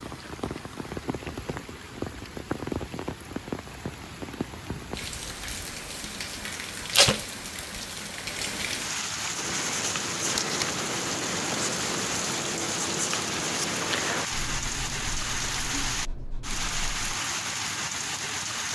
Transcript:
(no speech)